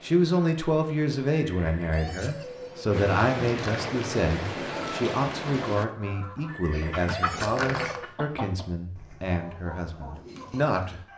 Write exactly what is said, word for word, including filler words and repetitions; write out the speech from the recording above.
She was only twelve years of age when I married her, so that I may justly say she ought to regard me equally as her father, her kinsman, and her husband. Not